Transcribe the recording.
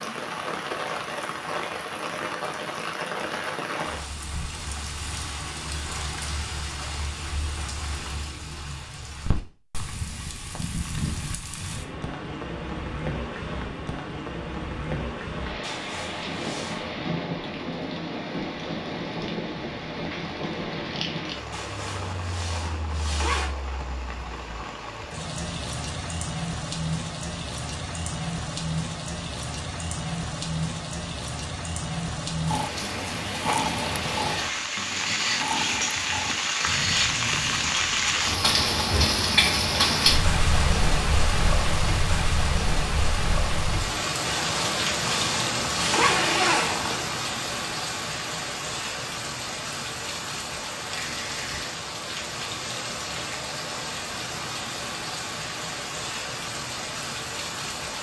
(no speech)